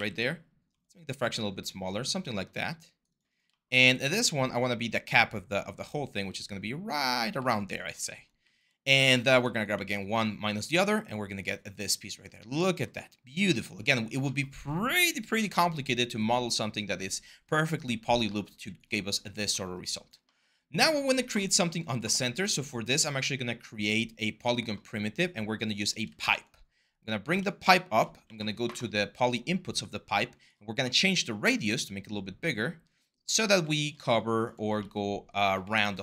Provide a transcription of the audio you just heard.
right there. Let's make the fraction a little bit smaller, something like that. And this one, I want to be the cap of the whole thing, which is going to be right around there, I say. And we're going to grab again one minus the other, and we're going to get this piece right there. Look at that. Beautiful. Again, it would be pretty complicated to model something that is perfectly polylooped to give us this sort of result. Now we want to create something on the center. So for this, I'm actually going to create a polygon primitive, and we're going to use a pipe. I'm going to bring the pipe up. I'm going to go to the poly inputs of the pipe, and we're going to change the radius to make it a little bit bigger so that we cover or go around